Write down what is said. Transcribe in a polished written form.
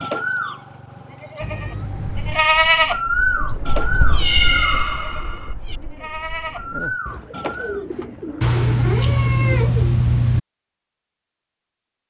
(no speech)